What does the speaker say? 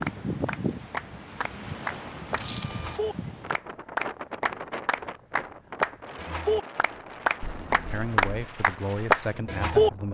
Preparing the way for the glorious second advent of the